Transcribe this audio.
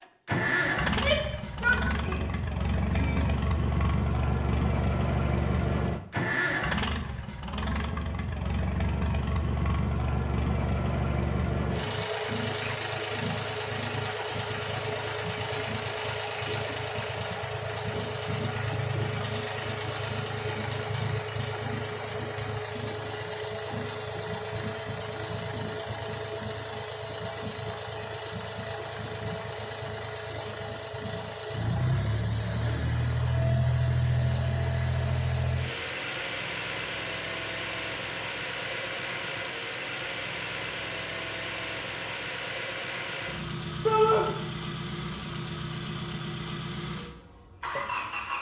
(no speech)